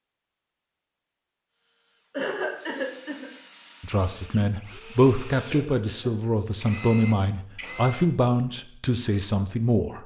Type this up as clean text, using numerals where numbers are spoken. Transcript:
Drastic man, both captured by the silver of the Santome mine, I feel bound to say something more.